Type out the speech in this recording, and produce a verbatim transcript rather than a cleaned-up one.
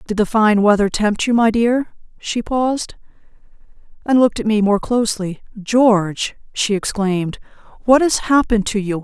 Did the fine weather tempt you, my dear?" She paused and looked at me more closely. "George," she exclaimed, "what has happened to you?